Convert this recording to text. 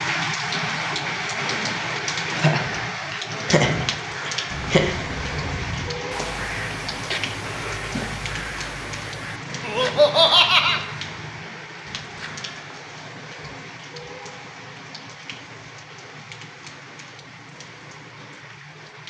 (no speech)